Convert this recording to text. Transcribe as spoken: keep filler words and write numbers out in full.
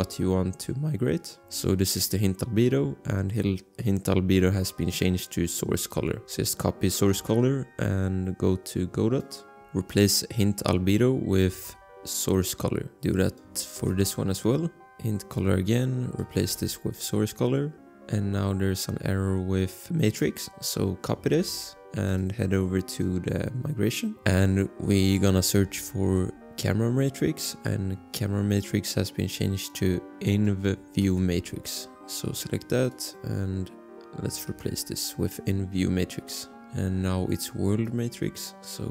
what you want to migrate. So this is the hint albedo, and hint albedo has been changed to source color. So just copy source color and go to Godot. Replace hint albedo with source color. Do that for this one as well. Hint color again, replace this with source color. And now there's an error with matrix. So copy this and head over to the migration. And we're gonna search for camera matrix, and camera matrix has been changed to inv view matrix. So select that and let's replace this with in view matrix. And now it's world matrix. So